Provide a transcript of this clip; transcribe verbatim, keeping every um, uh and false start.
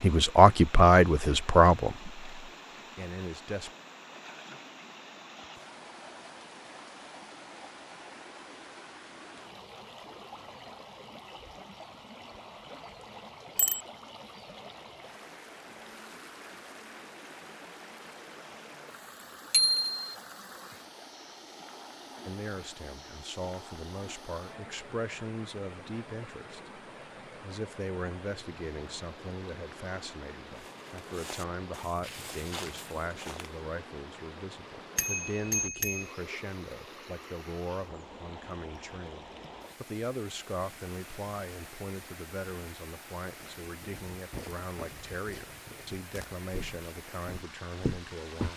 He was occupied with his problem. And in his desperate nearest him and saw, for the most part, expressions of deep interest, as if they were investigating something that had fascinated them. After a time, the hot, dangerous flashes of the rifles were visible. The din became crescendo, like the roar of an oncoming train. But the others scoffed in reply and pointed to the veterans on the flanks who were digging at the ground like terriers. The declamation of the kind would turn him into a worm.